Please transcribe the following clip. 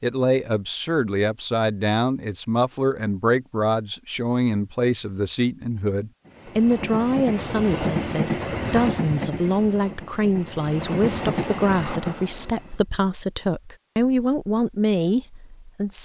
It lay absurdly upside down, its muffler and brake rods showing in place of the seat and hood. In the dry and sunny places, dozens of long-legged crane flies whizzed off the grass at every step the passer took. "Oh, you won't want me," and